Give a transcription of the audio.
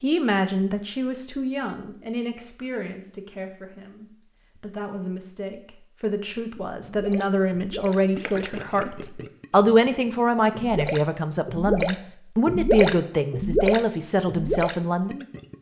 He imagined that she was too young and inexperienced to care for him, but that was a mistake, for the truth was that another image already filled her heart. "I'll do anything for him I can if he ever comes up to London. Wouldn't it be a good thing, Mrs. Dale, if he settled himself in London?"